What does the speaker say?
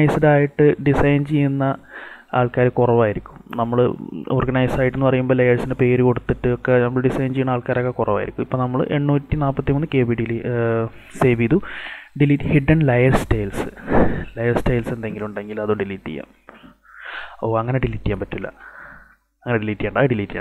ഓർഗനൈസ്ഡായിട്ട് design ചെയ്യുന്ന ആൾക്കാർ കുറവായിരിക്കും. നമ്മൾ ഓർഗനൈസ്ഡായിട്ടെന്ന് പറയുമ്പോൾ ലെയേഴ്സിന് പേര് കൊടുത്തിട്ട് ഒക്കെ നമ്മൾ ഡിസൈൻ ചെയ്യുന്ന ആൾക്കാരൊക്കെ കുറവായിരിക്കും. ഇപ്പോൾ നമ്മൾ 843 KB സേവ് ചെയ്തു. ഡിലീറ്റ് ഹിഡൻ ലെയർ സ്റ്റൈൽസ് എന്തെങ്കിലും ഉണ്ടെങ്കിൽ അത് ഡിലീറ്റ് ചെയ്യാം. അങ്ങനെ ഡിലീറ്റ് ചെയ്യാൻ പറ്റില്ല. അങ്ങനെ ഡിലീറ്റ് ചെയ്യണ്ട.